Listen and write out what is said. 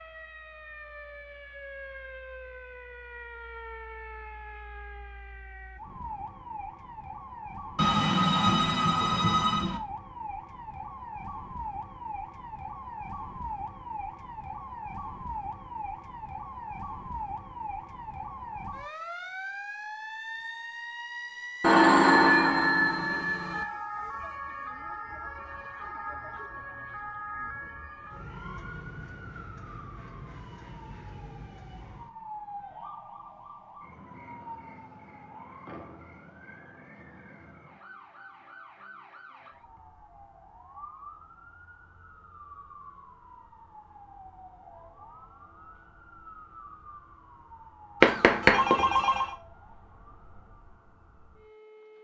(no speech)